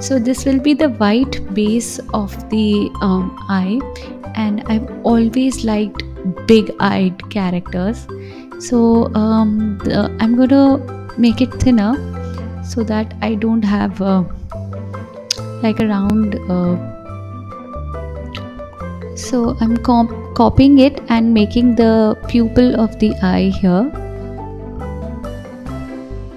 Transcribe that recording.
So this will be the white base of the eye, and I've always liked big-eyed characters. So I'm going to make it thinner so that I don't have like a round. So I'm copying it and making the pupil of the eye here.